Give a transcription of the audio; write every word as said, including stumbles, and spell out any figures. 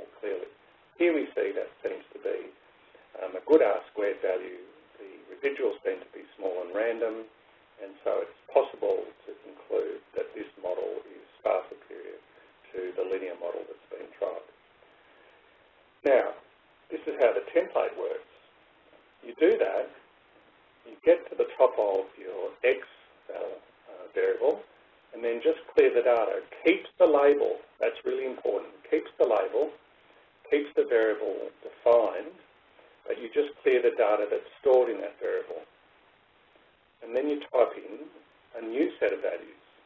clearly. Here we see that seems to be um, a good R-squared value. The residuals seem to be small and random, and so it's possible to conclude that this model is far superior to the linear model that's been tried. Now, this is how the template works. You do that, you get to the top of your X uh, variable, and then just clear the data. Keeps the label, that's really important, keeps the label, keeps the variable defined, but you just clear the data that's stored in that variable. And then you type in a new set of values.